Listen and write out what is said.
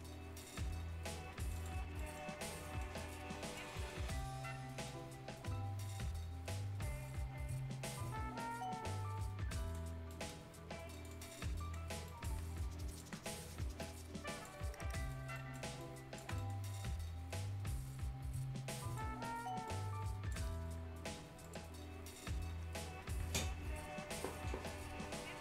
(no speech)